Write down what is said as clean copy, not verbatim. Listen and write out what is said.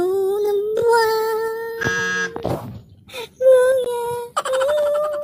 (no speech)